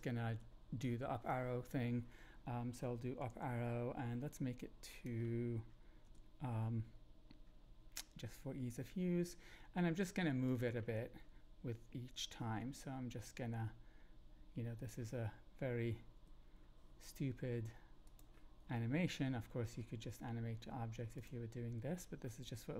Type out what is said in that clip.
gonna do the up arrow thing. So I'll do up arrow, and let's make it to just for ease of use, and I'm just gonna move it a bit with each time. So I'm just gonna, you know, this is a very stupid animation. Of course you could just animate to object if you were doing this, but this is just for